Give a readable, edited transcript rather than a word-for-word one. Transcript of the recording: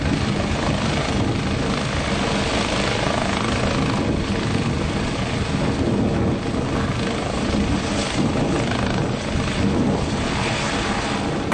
(no speech)